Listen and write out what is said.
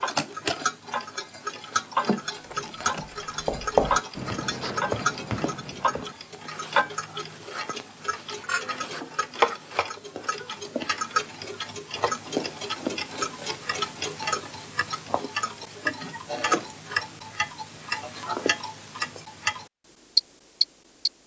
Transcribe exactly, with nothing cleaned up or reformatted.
(no speech)